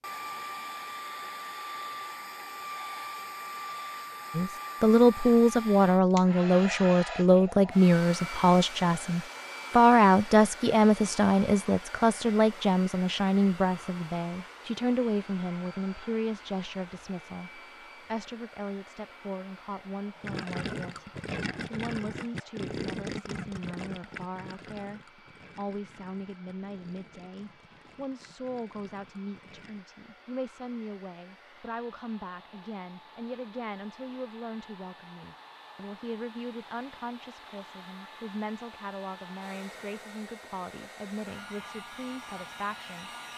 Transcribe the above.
The little pools of water along the low shores glowed like mirrors of polished jacinth. Far out, dusky amethystine islets clustered like gems on the shining breast of the bay. She turned away from him with an imperious gesture of dismissal. Esterbrook Elliott stepped forward and caught one flowing white wrist. When one listens to its never-ceasing murmur of far out there, always sounding at midnight and midday, one's soul goes out to meet eternity. You may send me away, but I will come back again and yet again until you have learned to welcome me. And while he had reviewed with unconscious criticism his mental catalogue of Marian's graces and good qualities, admitting with supreme satisfaction